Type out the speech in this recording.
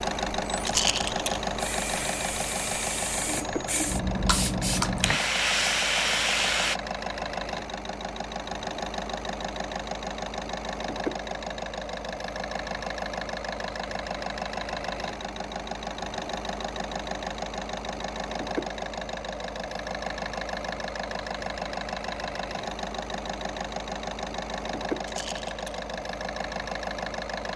(no speech)